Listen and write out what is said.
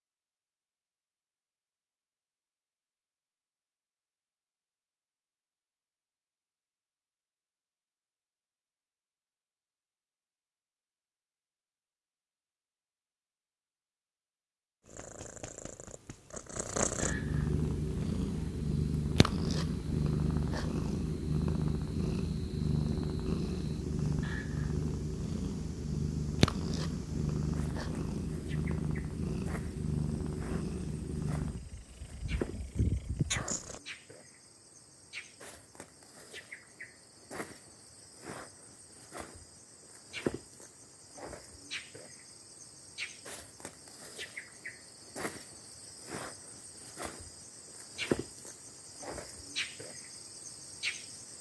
(no speech)